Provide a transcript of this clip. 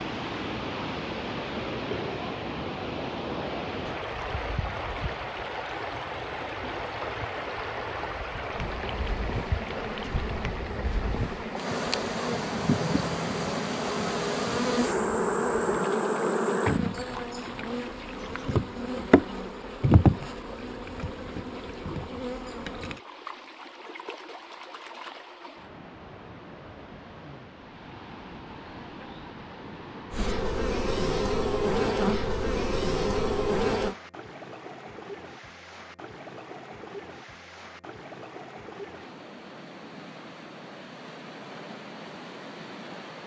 (no speech)